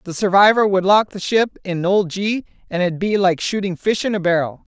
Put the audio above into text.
The survivor would lock the ship in Nole G, and it'd be like shooting fish in a barrel.